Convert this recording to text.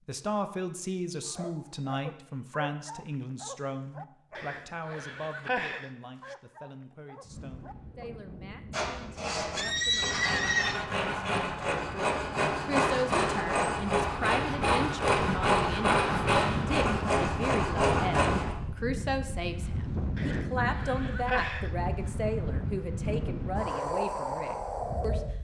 The star-filled seas are smooth tonight, from France to England's Strone. Black towers above the Portland lights, the felon quarried stone. Sailor Matt Crusoe's return in his private adventure in Indians didn't have a very low head. Crusoe saves him. He clapped on the back the ragged sailor who had taken Ruddy away from Rick. Of course,